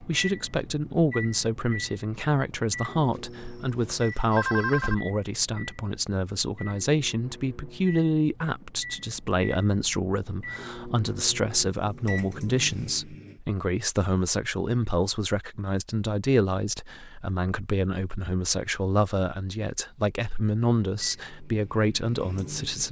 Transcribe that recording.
we should expect an organ so primitive in character as the heart, and with so powerful a rhythm already stamped upon its nervous organisation, to be peculiarly apt to display a menstrual rhythm under the stress of abnormal conditions. In Greece, the homosexual impulse was recognised and idealised. A man could be an open homosexual lover and yet, like Epaminondas, be a great and honoured citizen